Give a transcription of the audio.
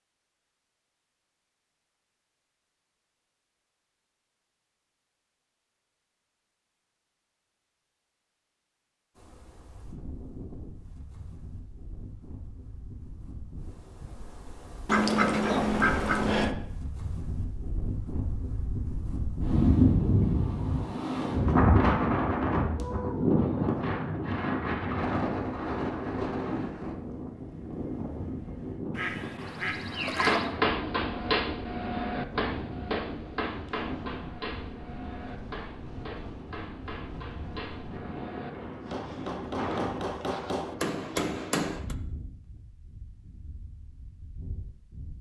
(no speech)